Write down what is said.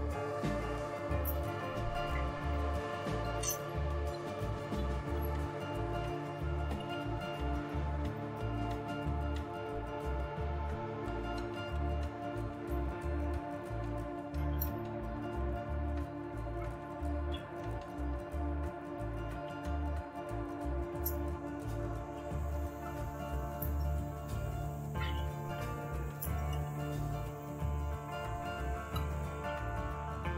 (no speech)